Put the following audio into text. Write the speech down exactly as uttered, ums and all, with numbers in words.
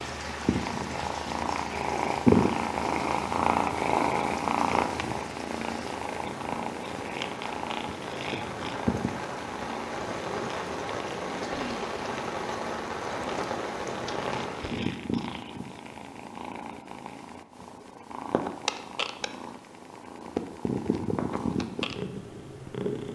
(no speech)